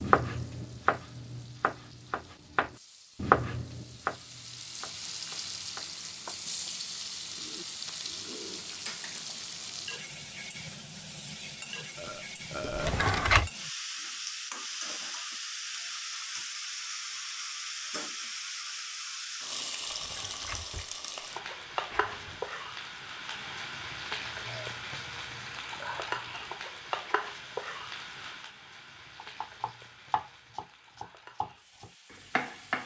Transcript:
(no speech)